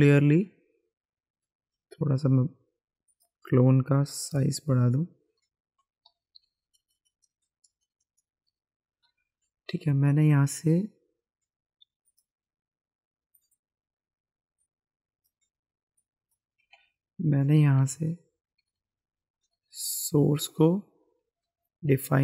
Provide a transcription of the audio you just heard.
Clearly. थोड़ा सा मैं क्लोन का साइज बढ़ा दूं। ठीक है, मैंने यहाँ से सोर्स को डिफाइन